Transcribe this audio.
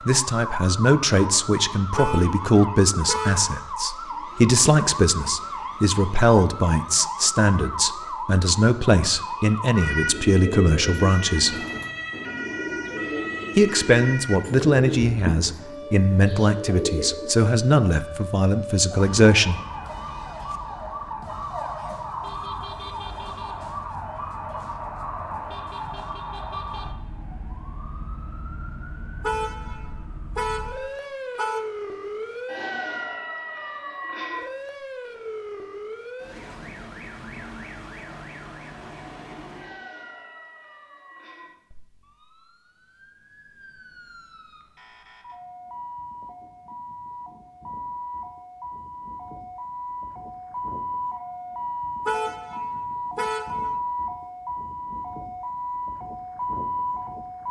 This type has no traits which can properly be called business assets. He dislikes business, is repelled by its standards, and has no place in any of its purely commercial branches. He expends what little energy he has in mental activities, so has none left for violent physical exertion.